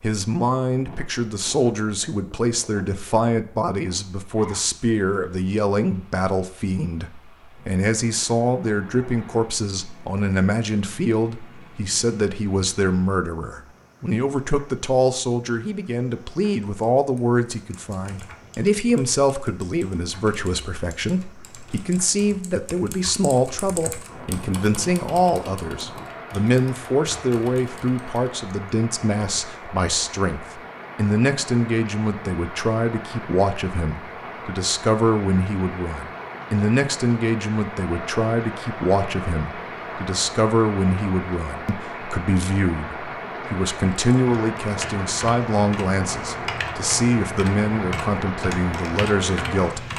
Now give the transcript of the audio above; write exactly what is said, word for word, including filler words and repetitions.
His mind pictured the soldiers who would place their defiant bodies before the spear of the yelling battle fiend. And as he saw their dripping corpses on an imagined field, he said that he was their murderer. When he overtook the tall soldier, he began to plead with all the words he could find. And if he himself could believe in his virtuous perfection, he conceived that there would be small trouble in convincing all others. The men forced their way through parts of the dense mass by strength. In the next engagement, they would try to keep watch of him, to discover when he would run. In the next engagement, they would try to keep watch of him, to discover when he would run, could be viewed. He was continually casting sidelong glances to see if the men were contemplating the letters of guilt